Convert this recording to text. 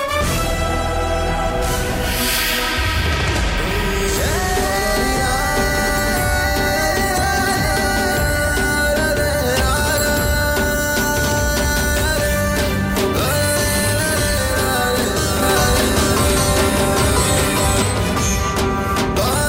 (no speech)